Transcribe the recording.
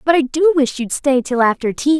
But I do wish you'd stay till after tea.